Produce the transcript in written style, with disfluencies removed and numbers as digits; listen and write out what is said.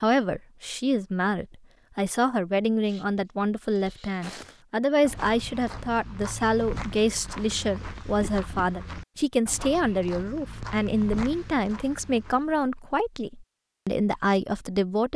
However, she is married. I saw her wedding ring on that wonderful left hand. Otherwise, I should have thought the sallow Geistlicher was her father. She can stay under your roof, and in the meantime, things may come round quietly. And in the eye of the devoted